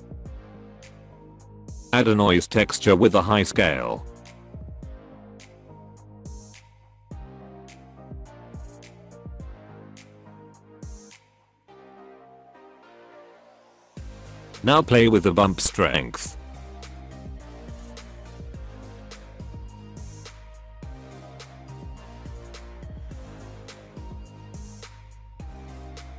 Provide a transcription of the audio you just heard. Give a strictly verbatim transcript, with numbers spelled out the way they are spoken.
Add a noise texture with a high scale. Now play with the bump strength.